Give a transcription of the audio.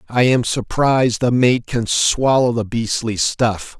I am surprised the mate can swallow the beastly stuff.